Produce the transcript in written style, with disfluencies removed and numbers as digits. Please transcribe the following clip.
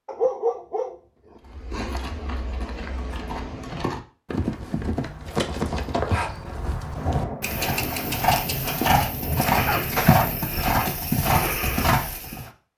(no speech)